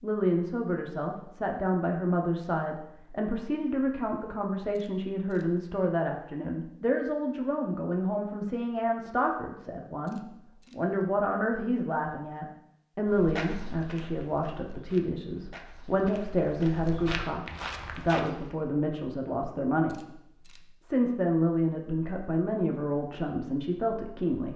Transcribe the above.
Lilian sobered herself, sat down by her mother's side, and proceeded to recount the conversation she had heard in the store that afternoon. "There's old Jerome going home from seeing Anne Stockard," said one. "Wonder what on earth he's laughing at." And Lilian, after she had washed up the tea dishes, went upstairs and had a good cry. That was before the Mitchells had lost their money. Since then Lilian had been cut by many of her old chums, and she felt it keenly.